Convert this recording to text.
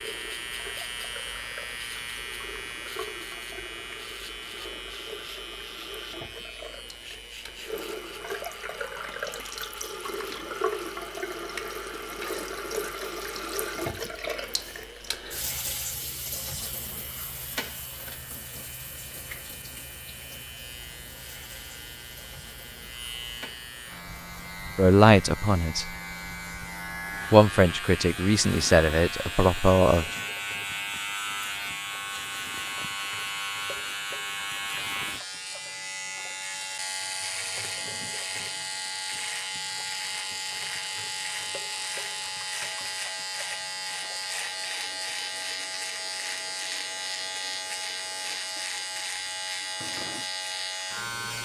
Relied upon it. One French critic recently said of it, apropos of